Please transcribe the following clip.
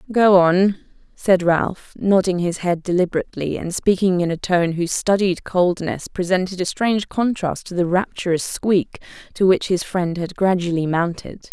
"Go on," said Ralph, nodding his head deliberately and speaking in a tone whose studied coldness presented a strange contrast to the rapturous squeak to which his friend had gradually mounted.